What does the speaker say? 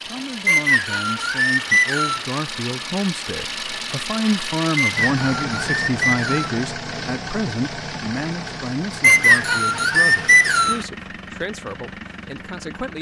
Prominent among them stands the old Garfield homestead, a fine farm of 165 acres, at present managed by Mrs. Garfield's brother, exclusive, transferable, and consequently